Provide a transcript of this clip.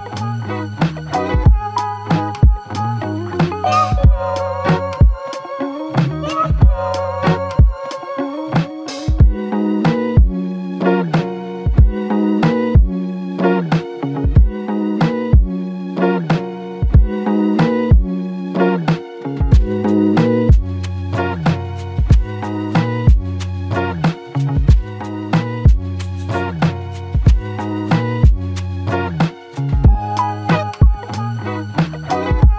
(no speech)